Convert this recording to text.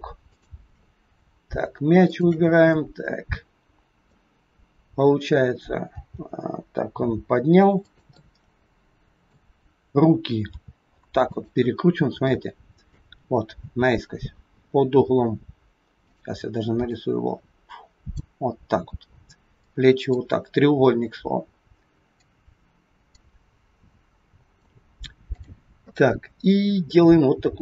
Так, мяч выбираем. Так. Получается, так, он поднял. Руки. Так вот перекручиваем, смотрите. Вот, наискось. Под углом. Сейчас я даже нарисую его. Вот так вот. Плечи вот так. Треугольник словом. Так, и делаем вот такую.